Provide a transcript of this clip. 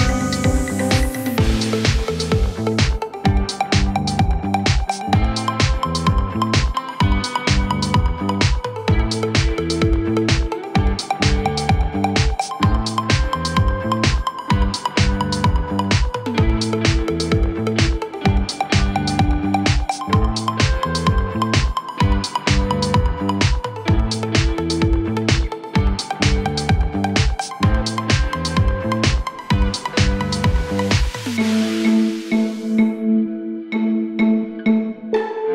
(no speech)